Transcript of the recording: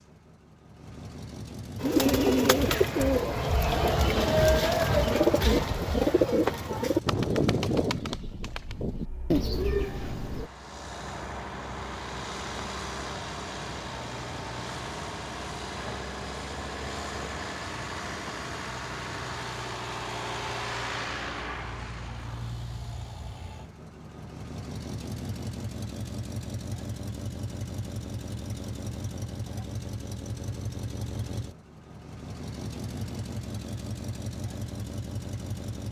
(no speech)